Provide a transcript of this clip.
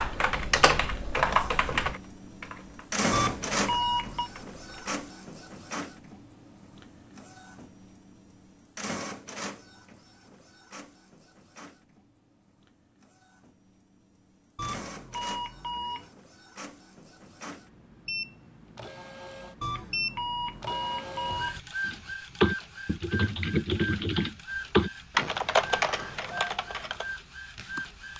(no speech)